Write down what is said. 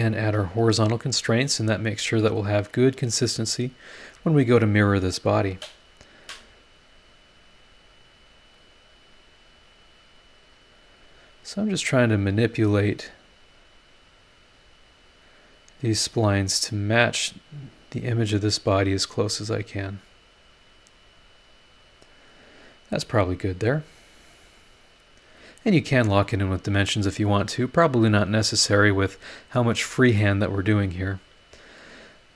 and add our horizontal constraints, and that makes sure that we'll have good consistency when we go to mirror this body. So I'm just trying to manipulate these splines to match the image of this body as close as I can. That's probably good there. And you can lock it in with dimensions if you want to, probably not necessary with how much freehand that we're doing here.